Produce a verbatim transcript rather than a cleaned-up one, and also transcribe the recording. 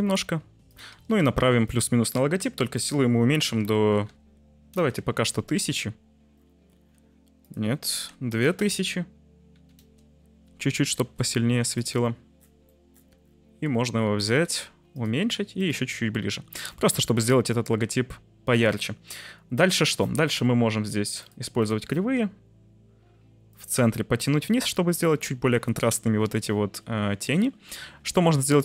немножко. Ну и направим плюс-минус на логотип, только силу ему уменьшим до... Давайте пока что тысячи. Нет, две тысячи. Чуть-чуть, чтобы посильнее светило. И можно его взять, уменьшить и еще чуть-чуть ближе. Просто чтобы сделать этот логотип поярче. Дальше что? Дальше мы можем здесь использовать кривые. В центре потянуть вниз, чтобы сделать чуть более контрастными вот эти вот э, тени. Что можно сделать